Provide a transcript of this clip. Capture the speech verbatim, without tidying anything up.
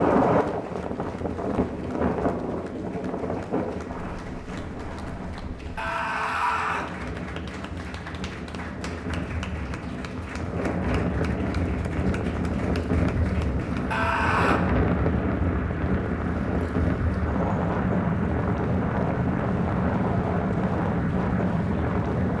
(no speech)